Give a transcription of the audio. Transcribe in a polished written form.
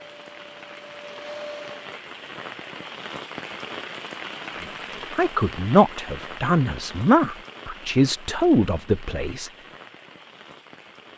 I could not have done as much is told of the place